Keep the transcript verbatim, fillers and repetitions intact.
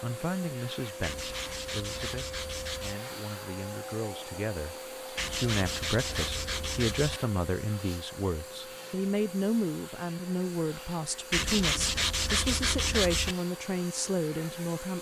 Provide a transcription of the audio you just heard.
On finding Missus Bennet, Elizabeth, and one of the younger girls together, soon after breakfast, he addressed the mother in these words. We made no move, and no word passed between us. This was a situation when the train slowed into Northampton.